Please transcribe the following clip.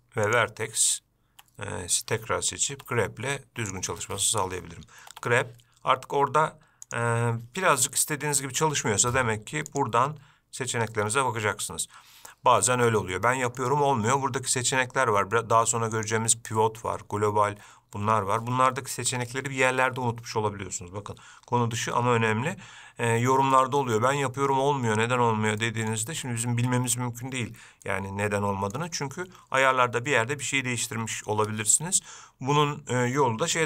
ve vertex tekrar seçip grep ile düzgün çalışmasını sağlayabilirim. Grep artık orada birazcık istediğiniz gibi çalışmıyorsa demek ki buradan seçeneklerinize bakacaksınız. Bazen öyle oluyor. Ben yapıyorum, olmuyor. Buradaki seçenekler var. Daha sonra göreceğimiz pivot var, global, bunlar var. Bunlardaki seçenekleri bir yerlerde unutmuş olabiliyorsunuz. Bakın, konu dışı ama önemli. Yorumlarda oluyor. Ben yapıyorum, olmuyor. Neden olmuyor dediğinizde şimdi bizim bilmemiz mümkün değil. Yani neden olmadığını. Çünkü ayarlarda bir yerde bir şey değiştirmiş olabilirsiniz. Bunun yolu da